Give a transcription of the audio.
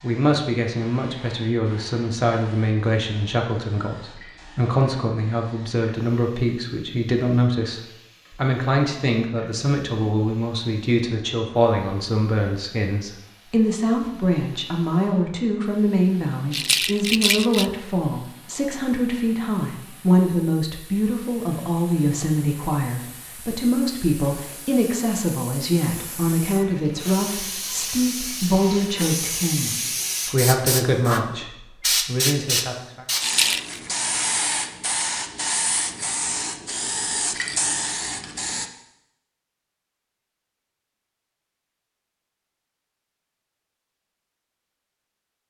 We must be getting a much better view of the southern side of the main glacier than Shackleton got, and consequently have observed a number of peaks which he did not notice. I'm inclined to think that the summit trouble will be mostly due to the chill falling on sunburned skins. In the south branch, a mile or two from the main valley, is the Olivette Fall, 600 feet high, one of the most beautiful of all the Yosemite choir, but to most people inaccessible as yet on account of its rough, steep, boulder-choked canyon. We have done a good march. Reading to the satisfaction.